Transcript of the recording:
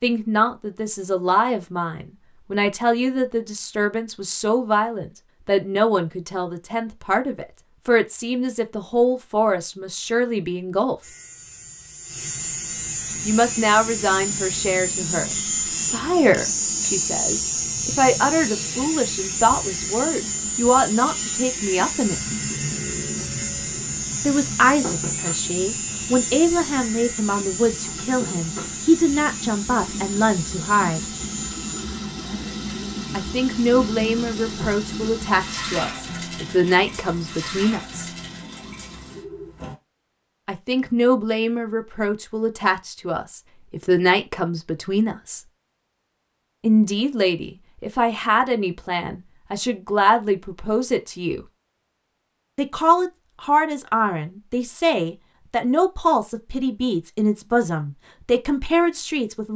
Think not that this is a lie of mine when I tell you that the disturbance was so violent that no one could tell the 10th part of it, for it seemed as if the whole forest must surely be engulfed. You must now resign her share to her." "Sire," she says, "if I uttered a foolish and thoughtless word, you ought not to take me up in it." "There was Isaac," says she. "When Abraham laid him on the wood to kill him, he did not jump up and run to hide." "I think no blame or reproach will attach to us if the night comes between us. I think no blame or reproach will attach to us if the night comes between us." "Indeed, lady, if I had any plan, I should gladly propose it to you." "They call it hard as iron. They say that no pulse of pity beats in its bosom. They compare its streets with